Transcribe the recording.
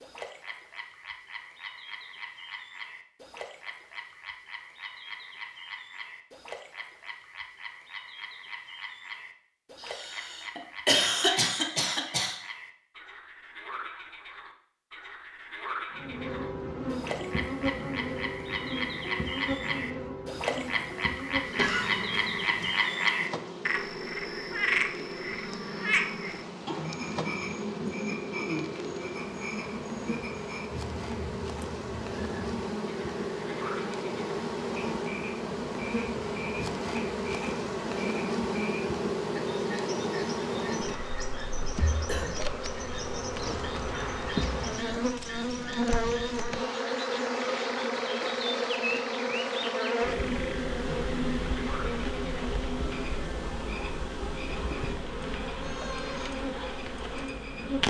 (no speech)